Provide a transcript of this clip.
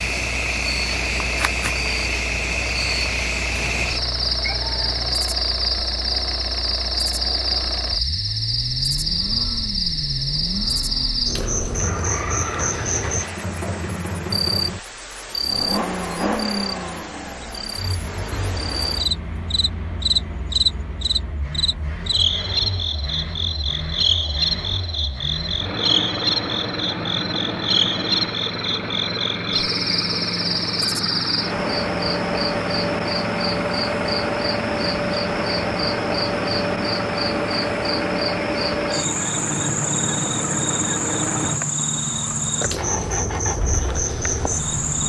(no speech)